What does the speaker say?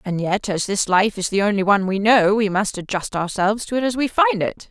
And yet, as this life is the only one we know, we must adjust ourselves to it as we find it.